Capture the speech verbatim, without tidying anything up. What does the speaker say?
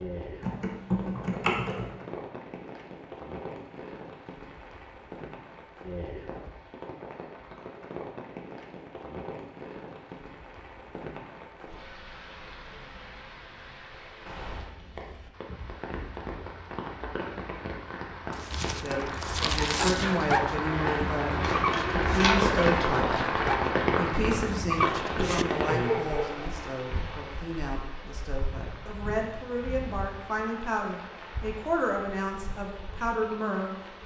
So, okay, the person white getting notified. Clean stove pipe. With a piece of zinc, put on the light holes in the stove, or clean out the stovepipe. Of red Peruvian bark, finely powdered. A quarter of an ounce of powdered myrrh,